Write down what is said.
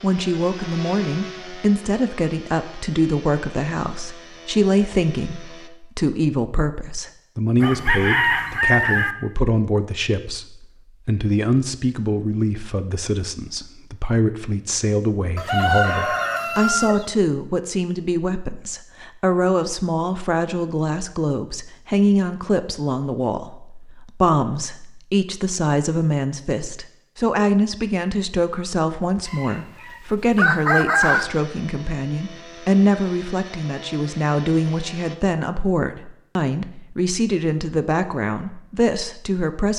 When she woke in the morning, instead of getting up to do the work of the house, she lay thinking, to evil purpose. The money was paid, the cattle were put on board the ships, and to the unspeakable relief of the citizens, the pirate fleet sailed away from the harbor. I saw, too, what seemed to be weapons, a row of small, fragile glass globes hanging on clips along the wall. Bombs, each the size of a man's fist. So Agnes began to stroke herself once more, forgetting her late self-stroking companion, and never reflecting that she was now doing what she had then abhorred. Mind receded into the background, this, to her present